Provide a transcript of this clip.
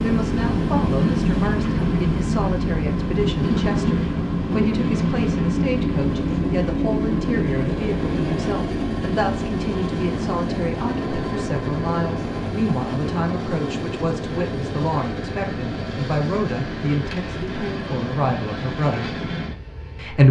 We must now follow Mr. Marsden in his solitary expedition to Chester. When he took his place in the stagecoach, he had the whole interior of the vehicle to himself, and thus continued to be its solitary occupant for several miles. Meanwhile, the time approached which was to witness the long expected, and by Rhoda, the intensely painful arrival of her brother.